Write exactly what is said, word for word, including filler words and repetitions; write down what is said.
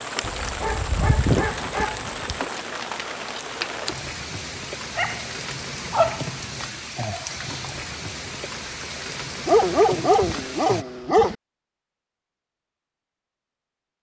Oh,